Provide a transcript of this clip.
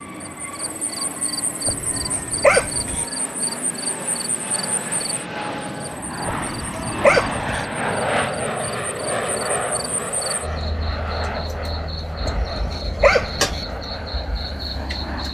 (no speech)